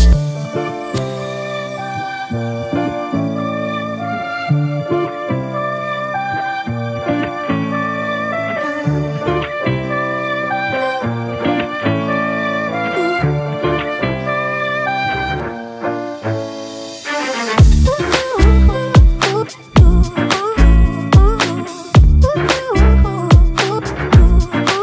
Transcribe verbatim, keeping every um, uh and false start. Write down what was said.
(no speech)